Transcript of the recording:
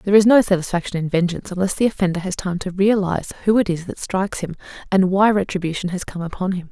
There is no satisfaction in vengeance unless the offender has time to realise who it is that strikes him and why retribution has come upon him.